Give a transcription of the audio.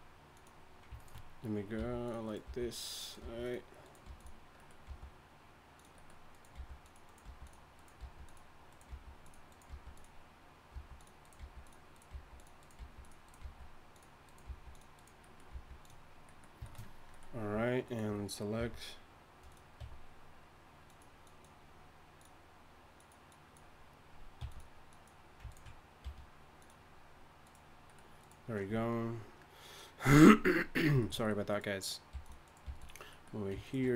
Let me go like this. All right. All right, and select. There we go. Sorry about that, guys. Over here.